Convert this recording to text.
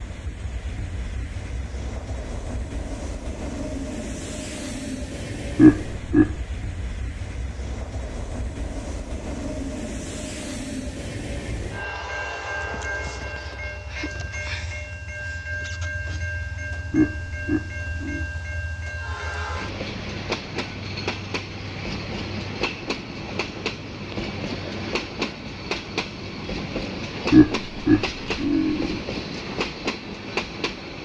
(no speech)